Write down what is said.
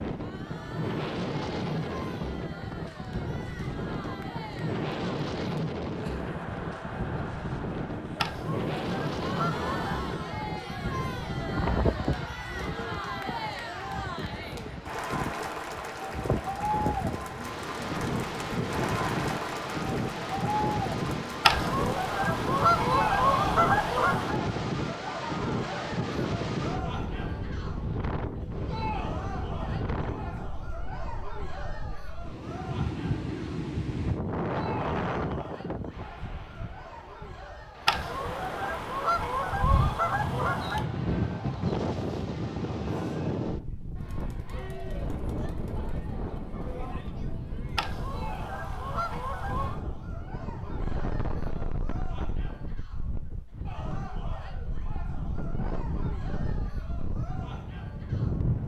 (no speech)